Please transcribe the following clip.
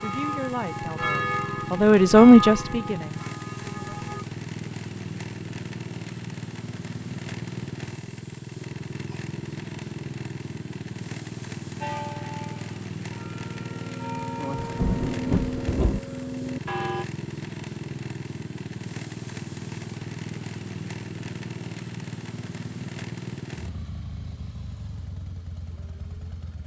Review your life, Hellboy, although it is only just beginning.